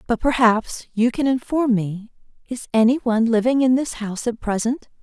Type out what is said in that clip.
But perhaps you can inform me, is anyone living in this house at present?